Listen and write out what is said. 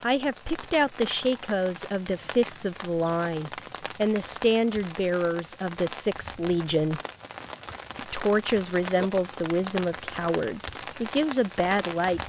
I have picked out the shakos of the 5th of the line and the standard bearers of the 6th Legion. Torches resembles the wisdom of cowards. It gives a bad light